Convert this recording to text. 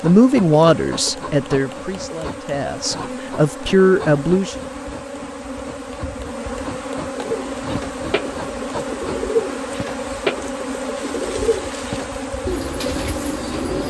The moving waters, at their priest-like task of pure ablution,